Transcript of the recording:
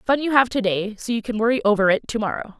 fun you have today so you can worry over it tomorrow.